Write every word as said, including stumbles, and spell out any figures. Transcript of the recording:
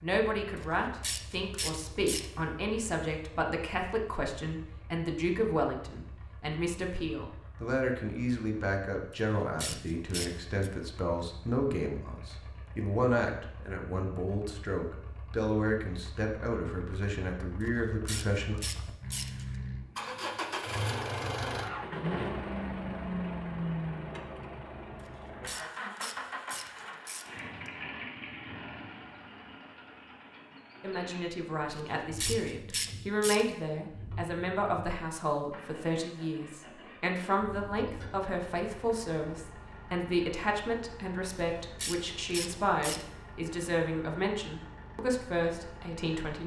Nobody could write, think or speak on any subject but the Catholic question and the Duke of Wellington, and Mister Peel. The latter can easily back up general apathy to an extent that spells no game loss. In one act, and at one bold stroke, Delaware can step out of her position at the rear of the procession imaginative writing at this period. He remained there as a member of the household for thirty years, and from the length of her faithful service and the attachment and respect which she inspired is deserving of mention. August first, eighteen twenty-nine.